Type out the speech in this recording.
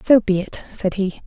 "So be it," said he.